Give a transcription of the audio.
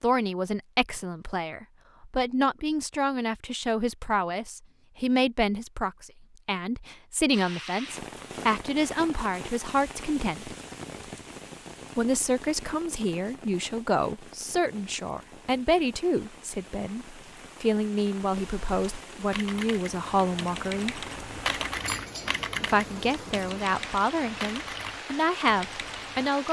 Thorny was an excellent player, but not being strong enough to show his prowess, he made Ben his proxy, and, sitting on the fence, acted as umpire to his heart's content. "When the circus comes here, you shall go, certain sure, and Betty too," said Ben, feeling mean while he proposed what he knew was a hollow mockery. "If I can get there without bothering him, and I have, and I'll go."